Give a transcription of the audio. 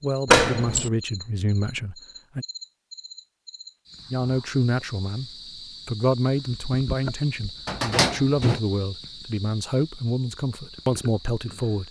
Well, but good Master Richard, resumed Matcher, and ye are no true natural man, for God made them twain by intention, and brought true love into the world, to be man's hope and woman's comfort. Once more pelted forward,